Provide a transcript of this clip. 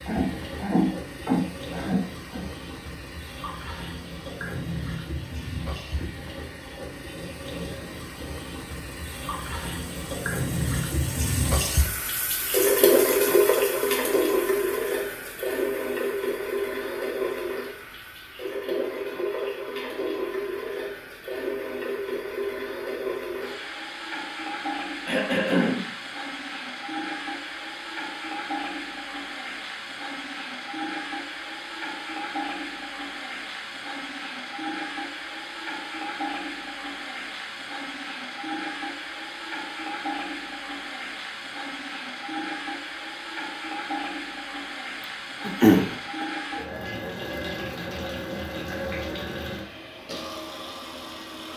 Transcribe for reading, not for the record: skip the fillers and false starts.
(no speech)